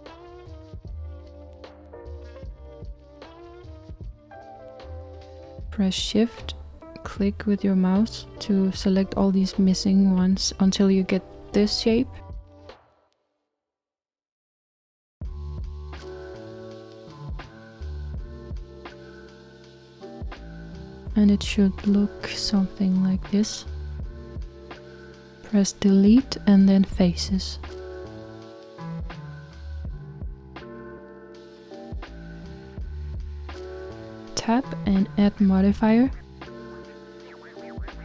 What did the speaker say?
Press Shift, click with your mouse to select all these missing ones until you get this shape. And it should look something like this. Press Delete and then Faces. Tap and add modifier.